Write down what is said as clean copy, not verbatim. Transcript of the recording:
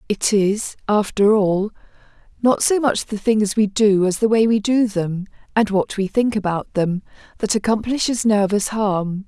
It is, after all, not so much the things we do as the way we do them, and what we think about them, that accomplishes nervous harm.